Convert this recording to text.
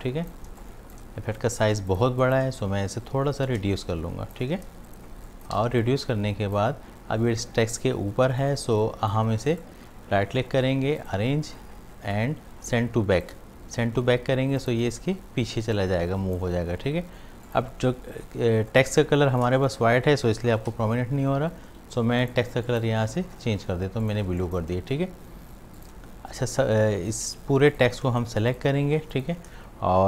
ठीक है। इफेक्ट का साइज़ बहुत बड़ा है, सो मैं इसे थोड़ा सा रिड्यूस कर लूँगा, ठीक है। और रिड्यूस करने के बाद अब ये इस टेक्स्ट के ऊपर है, सो हम इसे राइट क्लिक करेंगे, arrange and send to back. Send to back करेंगे सो ये इसके पीछे चला जाएगा, मूव हो जाएगा, ठीक है। अब जो टेक्स्ट का कलर हमारे पास वाइट है, सो इसलिए आपको प्रोमिनेंट नहीं हो रहा, सो मैं टेक्स्ट का कलर यहाँ से चेंज कर देता हूँ, मैंने ब्लू कर दिया, ठीक है। अच्छा, इस पूरे टेक्स्ट को हम सेलेक्ट करेंगे, ठीक है, और